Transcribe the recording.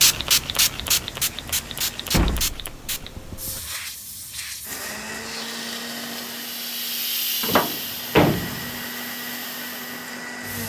(no speech)